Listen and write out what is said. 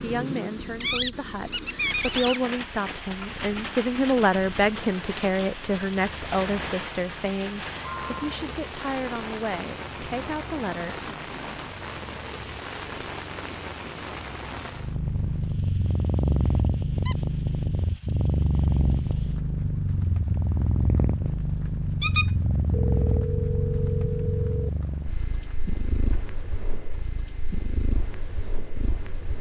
The young man turned to leave the hut, but the old woman stopped him, and giving him a letter, begged him to carry it to her next eldest sister, saying, "If you should get tired on the way, take out the letter